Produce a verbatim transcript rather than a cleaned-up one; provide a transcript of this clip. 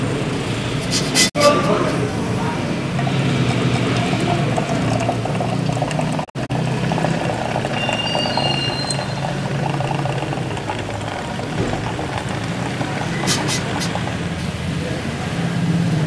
(no speech)